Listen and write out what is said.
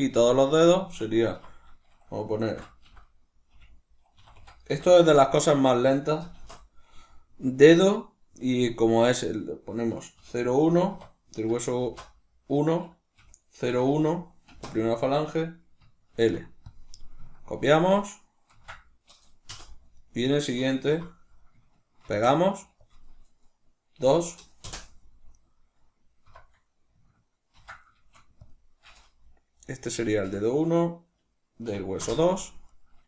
Y todos los dedos sería, vamos a poner, esto es de las cosas más lentas, dedo, y como es, ponemos 0, 1, del hueso 1, 0, 1, primera falange, L. Copiamos, y en el siguiente pegamos, 2, este sería el dedo 1, del hueso 2,